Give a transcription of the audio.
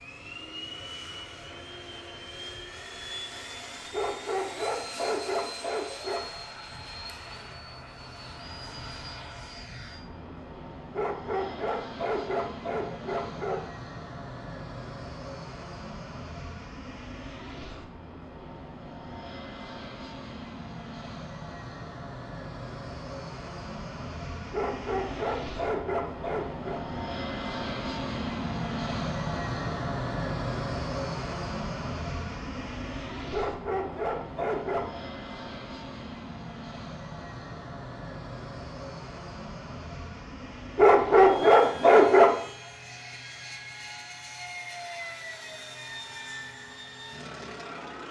(no speech)